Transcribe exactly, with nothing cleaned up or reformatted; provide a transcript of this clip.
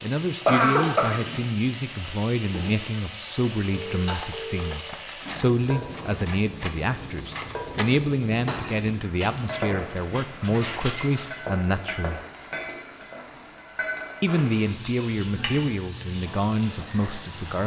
In other studios I had seen music employed in the making of soberly dramatic scenes, solely as an aid to the actors, enabling them to get into the atmosphere of their work more quickly and naturally. Even the inferior materials in the gowns of most of the girls